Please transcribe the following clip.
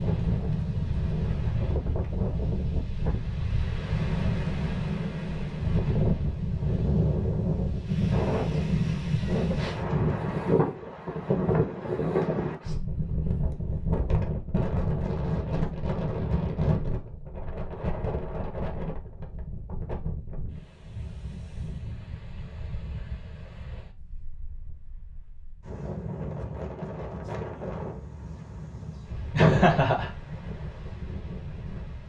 (no speech)